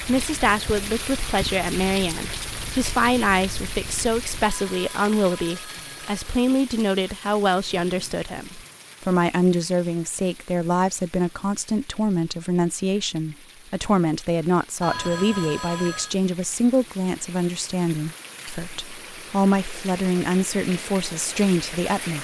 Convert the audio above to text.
Mrs. Dashwood looked with pleasure at Marianne, whose fine eyes were fixed so expressively on Willoughby, as plainly denoted how well she understood him. For my undeserving sake their lives had been a constant torment of renunciation, a torment they had not sought to alleviate by the exchange of a single glance of understanding. All my fluttering, uncertain forces strained to the utmost.